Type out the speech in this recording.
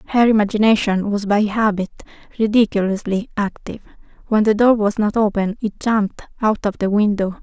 Her imagination was by habit ridiculously active. When the door was not open, it jumped out of the window.